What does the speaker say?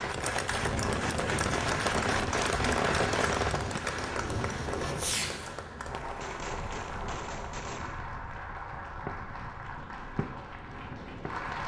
(no speech)